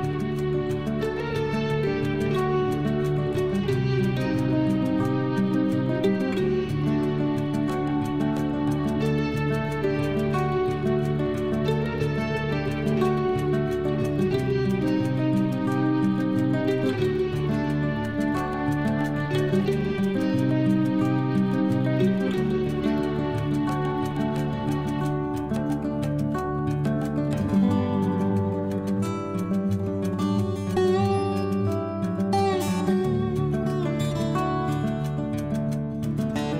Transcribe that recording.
(no speech)